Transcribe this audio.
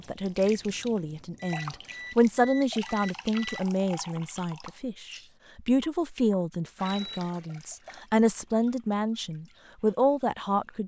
that her days were surely at an end, when suddenly she found a thing to amaze her inside the fish. Beautiful fields and fine gardens, and a splendid mansion, with all that heart could